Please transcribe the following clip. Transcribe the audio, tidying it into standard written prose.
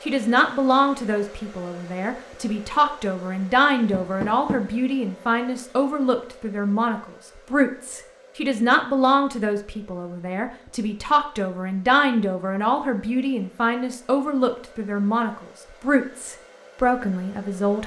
She does not belong to those people over there, to be talked over and dined over and all her beauty and fineness overlooked through their monocles. Brutes! She does not belong to those people over there, to be talked over and dined over and all her beauty and fineness overlooked through their monocles. Brutes! Brokenly of his old